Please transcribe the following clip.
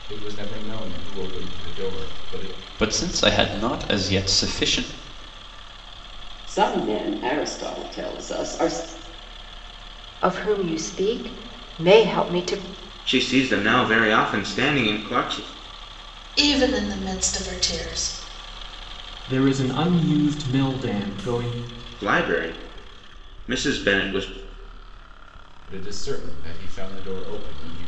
It was never known who opened the door, but since I had not as yet sufficient... Some men, Aristotle tells us, are... Of whom you speak, may help me to... She sees them now very often standing in clutches. Even in the midst of her tears. There is an unused mill dam going... Library. Mrs. Bennet was... But it is certain that he found the door open when he